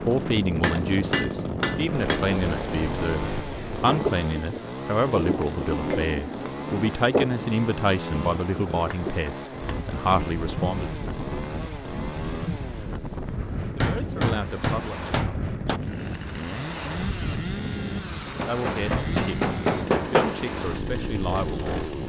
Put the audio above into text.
Poor feeding will induce this, even if cleanliness be exerted. Uncleanliness, however liberal the bill of fare, will be taken as an invitation by the little biting pests and heartily responded to. The birds are allowed to puddle at night. They will get kicked. Young chicks are especially liable to this